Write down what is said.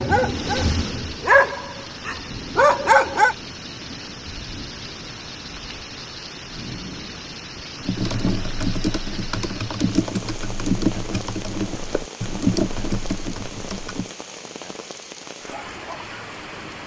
(no speech)